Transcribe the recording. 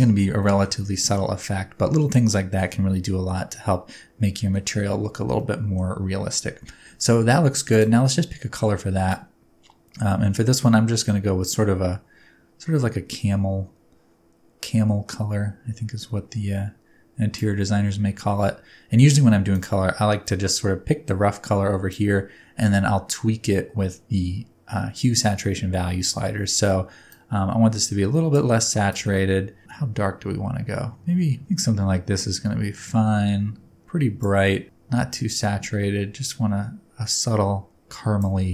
going to be a relatively subtle effect, but little things like that can really do a lot to help make your material look a little bit more realistic. So that looks good. Now let's just pick a color for that. And for this one, I'm just going to go with sort of like a camel color, I think is what the interior designers may call it. And usually when I'm doing color, I like to just sort of pick the rough color over here, and then I'll tweak it with the hue saturation value sliders. So I want this to be a little bit less saturated. How dark do we want to go? Maybe I think something like this is going to be fine. Pretty bright, not too saturated. Just want a subtle caramely